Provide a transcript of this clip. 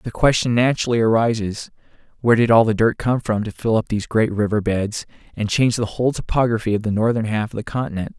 The question naturally arises, where did all the dirt come from to fill up these great riverbeds and change the whole topography of the northern half of the continent?